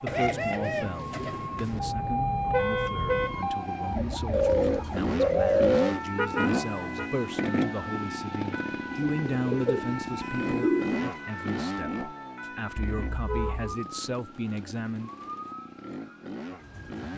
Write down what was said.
The first wall fell, then the second and the third, until the Roman soldiers, now as mad as the Jews themselves, burst into the holy city, hewing down the defenseless people at every step. After your copy has itself been examined,